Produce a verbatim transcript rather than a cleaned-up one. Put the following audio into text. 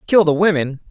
kill the women,